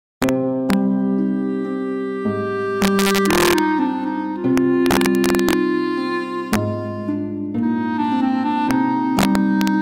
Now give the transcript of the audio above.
(no speech)